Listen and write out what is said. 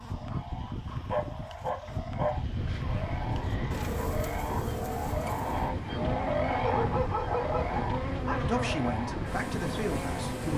Off she went, back to the field house,